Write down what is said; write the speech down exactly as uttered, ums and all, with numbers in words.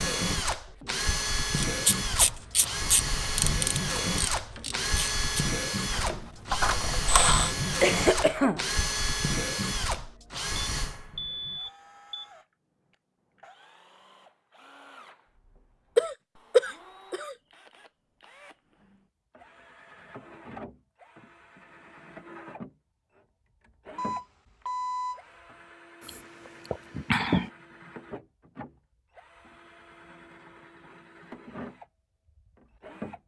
(no speech)